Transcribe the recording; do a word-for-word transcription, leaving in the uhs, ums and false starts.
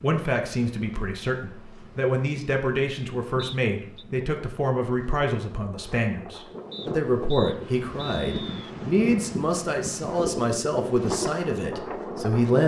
One fact seems to be pretty certain, that when these depredations were first made, they took the form of reprisals upon the Spaniards. At their report, he cried, "Needs must I solace myself with the sight of it." So he left.